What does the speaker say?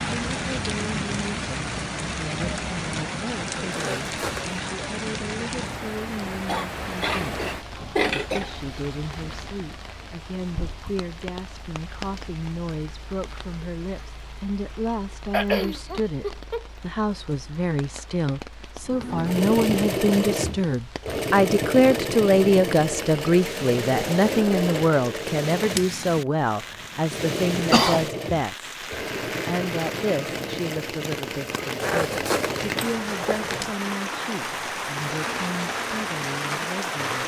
As she did in her sleep. Again the queer gasping, coughing noise broke from her lips, and at last I understood it. The house was very still. So far no one had been disturbed. I declared to Lady Augusta briefly that nothing in the world can ever do so well as the thing that does best. And at this she looked a little disconcerted to feel her breath upon my cheek, and it came steadily and regularly.